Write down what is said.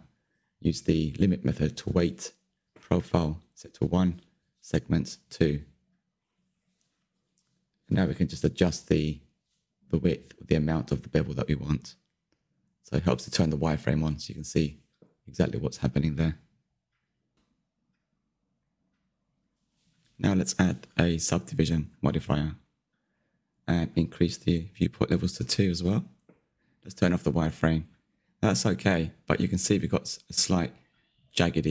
use the limit method to weight profile set to 1, segments 2. And now we can just adjust the width, the amount of the bevel that we want. So it helps to turn the wireframe on so you can see exactly what's happening there. Now let's add a subdivision modifier and increase the viewport levels to 2 as well. Let's turn off the wireframe. That's okay, but you can see we've got a slight jaggedy